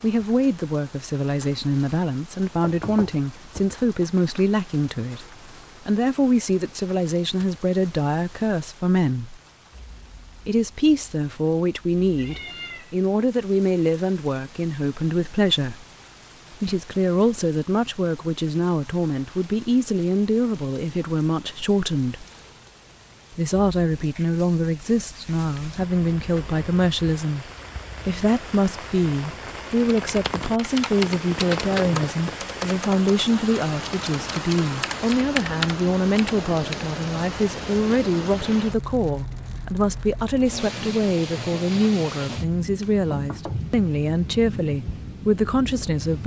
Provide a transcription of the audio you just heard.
We have weighed the work of civilization in the balance and found it wanting, since hope is mostly lacking to it. And therefore we see that civilization has bred a dire curse for men. It is peace, therefore, which we need, in order that we may live and work in hope and with pleasure. It is clear also that much work which is now a torment would be easily endurable if it were much shortened. This art, I repeat, no longer exists now, having been killed by commercialism. If that must be, we will accept the passing phase of utilitarianism as a foundation for the art which is to be. On the other hand, the ornamental part of modern life is already rotten to the core, and must be utterly swept away before the new order of things is realized, willingly and cheerfully, with the consciousness of